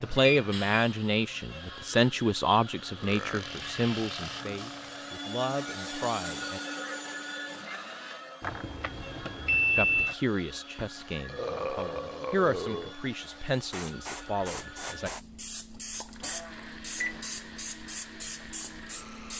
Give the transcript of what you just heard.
The play of imagination with the sensuous objects of nature for symbols and faith, with love and pride, and up the curious chess game of color. Here are some capricious pencilings that followed as I